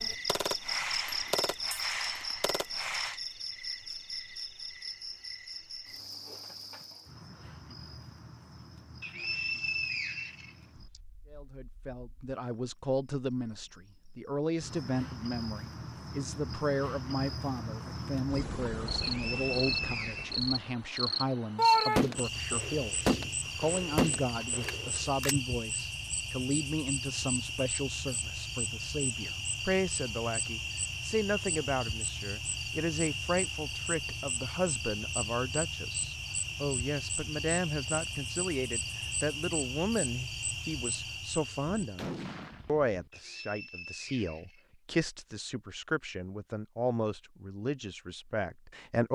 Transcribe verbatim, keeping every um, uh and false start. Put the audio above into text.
Childhood felt that I was called to the ministry. The earliest event of memory is the prayer of my father at family prayers in the little old cottage in the Hampshire Highlands of the Berkshire Hills, calling on God with a sobbing voice to lead me into some special service for the Savior. Pray, said the lackey. Say nothing about it, monsieur. It is a frightful trick of the husband of our duchess. Oh, yes, but madame has not conciliated that little woman he was so fond of. Joy at the sight of the seal kissed the superscription with an almost religious respect, and